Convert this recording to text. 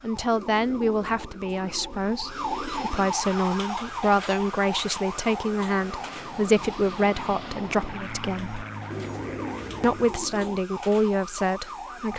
"Until then we will have to be, I suppose," replied Sir Norman, rather ungraciously taking the hand as if it were red hot and dropping it again. "Notwithstanding all you have said, I